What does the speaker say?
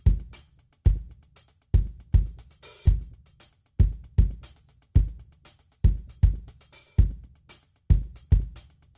(no speech)